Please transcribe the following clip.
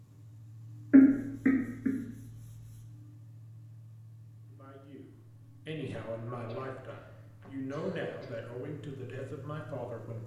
By you. Anyhow, in my lifetime, you know now that owing to the death of my father when